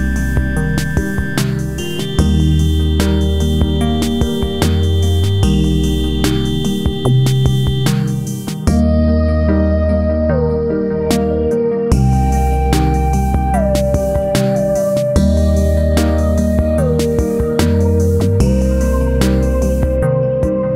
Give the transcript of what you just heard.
(no speech)